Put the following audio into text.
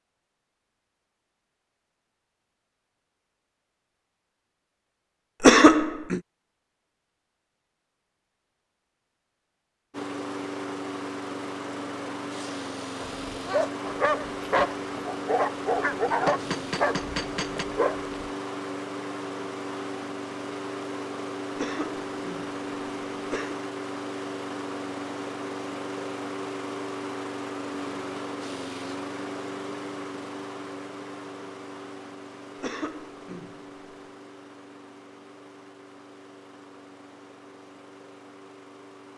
(no speech)